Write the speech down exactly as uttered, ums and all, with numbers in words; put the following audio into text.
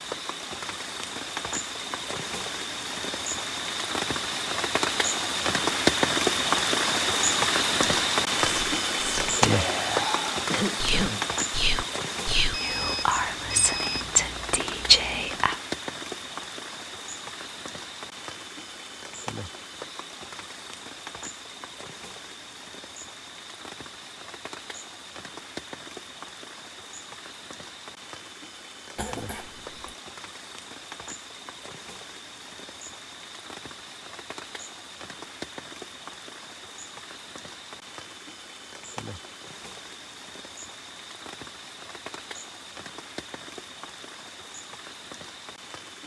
(no speech)